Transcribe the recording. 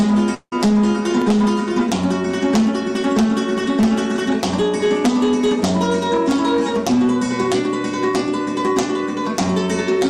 (no speech)